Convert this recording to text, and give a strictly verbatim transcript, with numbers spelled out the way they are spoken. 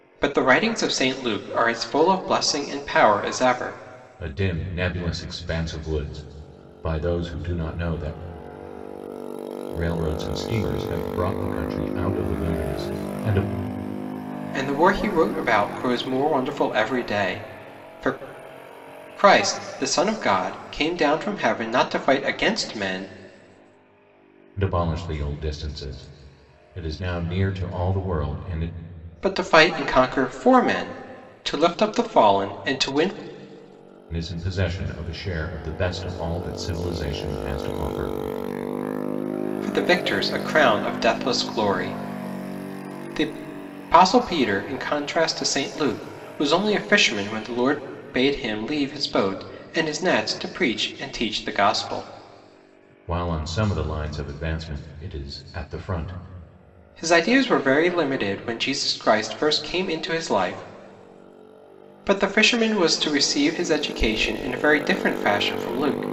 But the writings of Saint Luke are as full of blessing and power as ever. A dim, nebulous expanse of woods, by those who do not know that railroads and steamers have brought the country out of the wilderness, and a... And the war he wrote about grows more wonderful every day. For Christ, the Son of God, came down from heaven not to fight against men, and abolish the old distances. It is now near to all the world, and it... but to fight and conquer for men, to lift up the fallen, and to win... and is in possession of a share of the best of all that civilization has to offer. For the victors a crown of deathless glory. The Apostle Peter, in contrast to Saint Luke, was only a fisherman when the Lord bade him leave his boat and his nets to preach and teach the gospel. While on some of the lines of advancement it is at the front. His ideas were very limited when Jesus Christ first came into his life, but the fisherman was to receive his education in a very different fashion from Luke.